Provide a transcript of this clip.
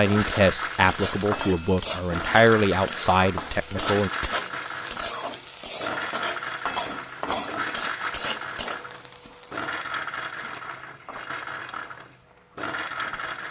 tests applicable to a book are entirely outside of technical.